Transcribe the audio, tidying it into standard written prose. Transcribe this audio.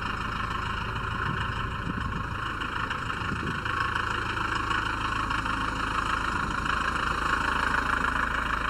(no speech)